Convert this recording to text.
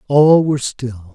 All were still.